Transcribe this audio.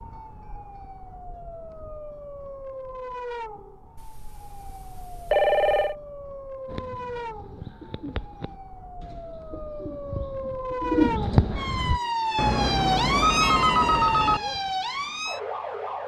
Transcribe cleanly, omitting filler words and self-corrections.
(no speech)